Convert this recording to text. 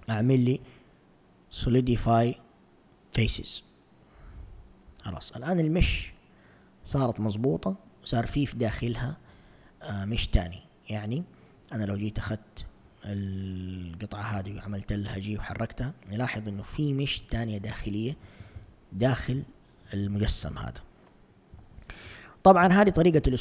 اعمل لي solidify faces. خلاص الان المش صارت مظبوطة، وصار في داخلها مش تاني. يعني انا لو جيت اخذت القطعة هذه وعملت لها جي وحركتها، نلاحظ انه في مش تانية داخلية داخل المجسم هذا. طبعا هذه طريقة